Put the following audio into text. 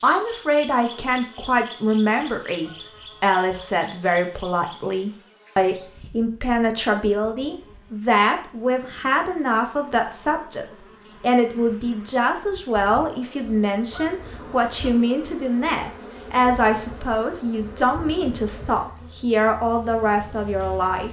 I'm afraid I can't quite remember it, Alice said very politely. By impenetrability, that we've had enough of that subject, and it would be just as well if you'd mention what you mean to do next, as I suppose you don't mean to stop here all the rest of your life.